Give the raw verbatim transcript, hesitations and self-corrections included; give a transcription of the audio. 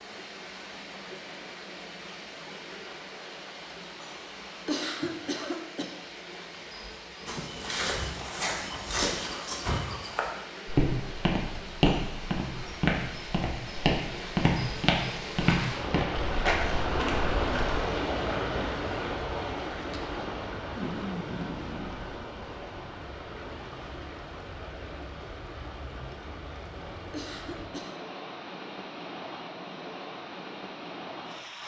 (no speech)